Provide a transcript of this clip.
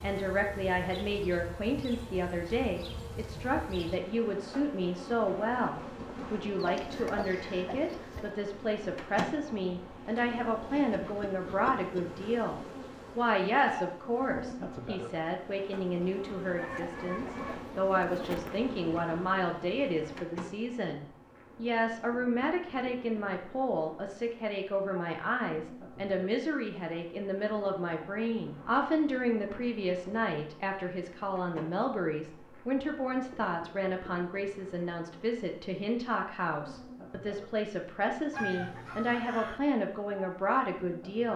and directly I had made your acquaintance the other day, it struck me that you would suit me so well. Would you like to undertake it? But this place oppresses me, and I have a plan of going abroad a good deal. Why, yes, of course, he said, wakening anew to her existence, though I was just thinking what a mild day it is for the season. Yes, a rheumatic headache in my poll, a sick headache over my eyes, and a misery headache in the middle of my brain. Often during the previous night, after his call on the Melburys, Winterbourne's thoughts ran upon Grace's announced visit to Hintock House. But this place oppresses me, and I have a plan of going abroad a good deal.